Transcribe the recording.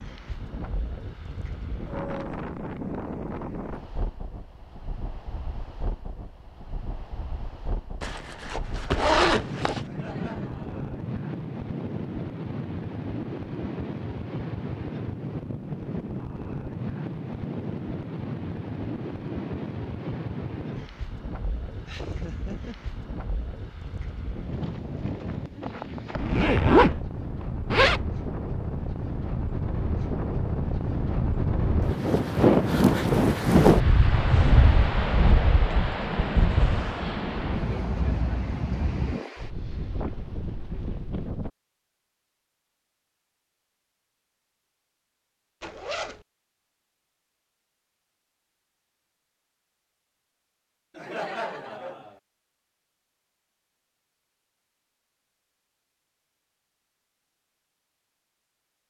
(no speech)